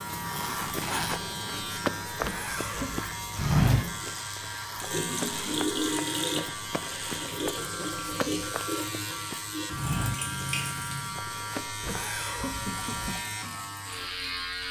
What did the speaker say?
(no speech)